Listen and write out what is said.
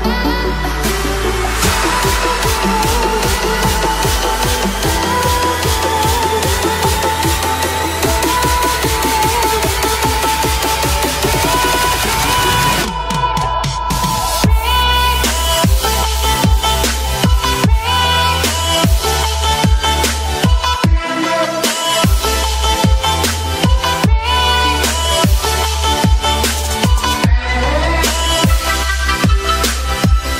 (no speech)